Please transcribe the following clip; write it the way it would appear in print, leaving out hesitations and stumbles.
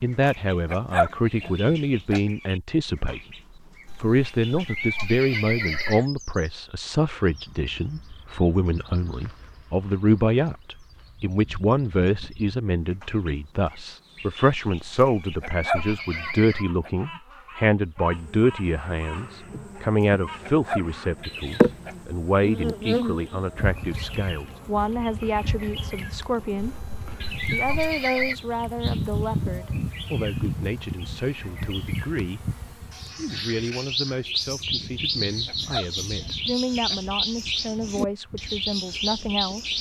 In that, however, our critic would only have been anticipating. For is there not at this very moment on the press a suffrage edition, for women only, of the Rubaiyat, in which one verse is amended to read thus: refreshments sold to the passengers were dirty looking, handed by dirtier hands, coming out of filthy receptacles, and weighed in equally unattractive scales. One has the attributes of the scorpion, the other those rather of the leopard. Although good-natured and social to a degree, he was really one of the most self-conceited men I ever met. Assuming that monotonous tone of voice which resembles nothing else,